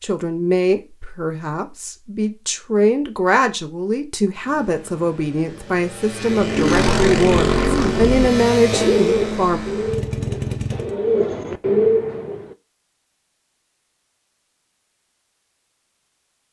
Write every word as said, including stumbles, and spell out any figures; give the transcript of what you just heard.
Children may perhaps be trained gradually to habits of obedience by a system of direct rewards, and in a manner too far